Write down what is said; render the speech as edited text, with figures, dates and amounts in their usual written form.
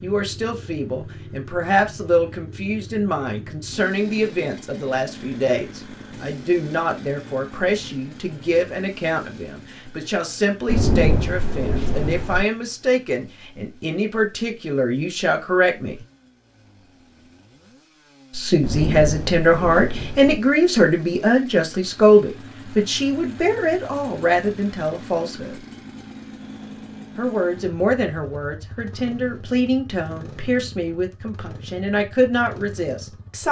You are still feeble and perhaps a little confused in mind concerning the events of the last few days. I do not therefore press you to give an account of them, but shall simply state your offense, and if I am mistaken in any particular, you shall correct me. Susie has a tender heart, and it grieves her to be unjustly scolded, but she would bear it all rather than tell a falsehood. Her words, and more than her words, her tender, pleading tone, pierced me with compunction, and I could not resist.